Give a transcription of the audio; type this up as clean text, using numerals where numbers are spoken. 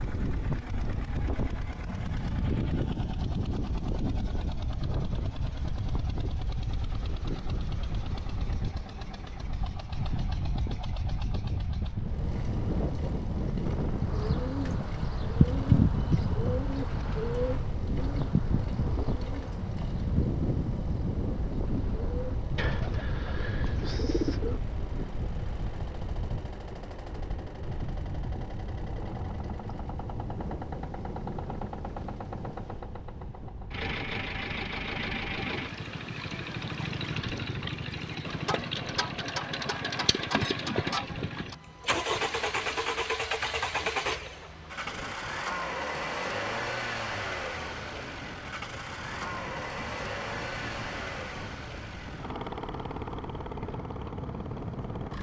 (no speech)